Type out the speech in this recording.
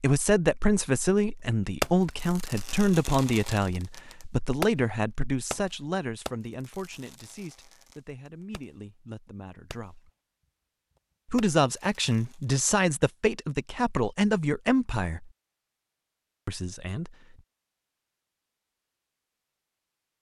It was said that Prince Vasily and the old count had turned upon the Italian, but the later had produced such letters from the unfortunate deceased that they had immediately let the matter drop. Kutuzov's action decides the fate of the capital and of your empire. And